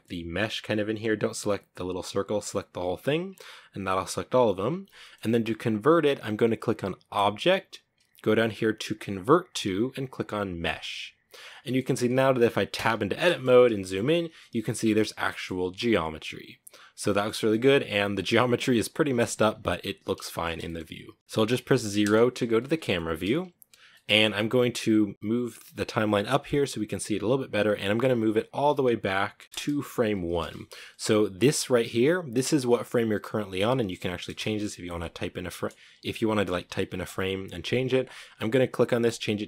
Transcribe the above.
the mesh kind of in here. Don't select the little circle, select the whole thing, and that'll select all of them. And then to convert it, I'm going to click on Object, go down here to Convert To, and click on Mesh. And you can see now that if I tab into edit mode and zoom in, you can see there's actual geometry. So that looks really good, and the geometry is pretty messed up, but it looks fine in the view. So I'll just press 0 to go to the camera view, and I'm going to move the timeline up here so we can see it a little bit better, and I'm going to move it all the way back to frame 1. So this right here, this is what frame you're currently on, and you can actually change this if you want to type in a frame. If you wanted to like type in a frame and change it, I'm going to click on this, change it